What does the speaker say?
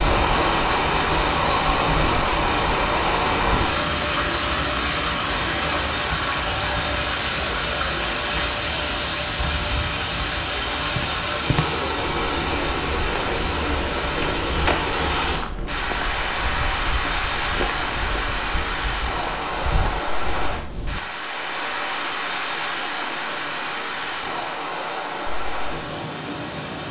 (no speech)